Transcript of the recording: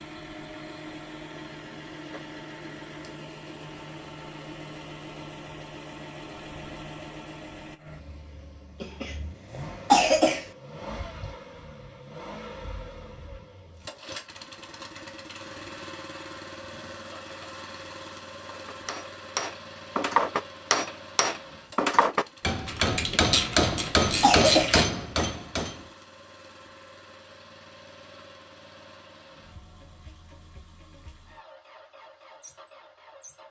(no speech)